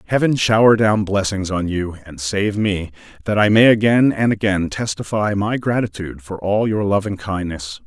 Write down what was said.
Heaven shower down blessings on you and save me, that I may again and again testify my gratitude for all your loving kindness.